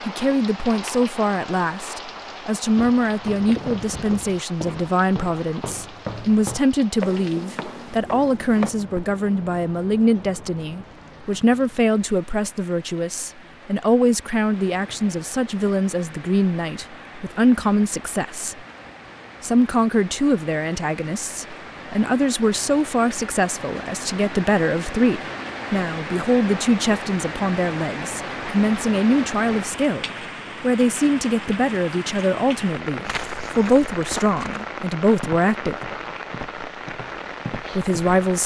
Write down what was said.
He carried the point so far at last as to murmur at the unequal dispensations of divine providence, and was tempted to believe that all occurrences were governed by a malignant destiny, which never failed to oppress the virtuous, and always crowned the actions of such villains as the Green Knight with uncommon success. Some conquered 2 of their antagonists, and others were so far successful as to get the better of 3. Now behold the 2 chieftains upon their legs, commencing a new trial of skill, where they seemed to get the better of each other alternately, for both were strong, and both were active. With his rivals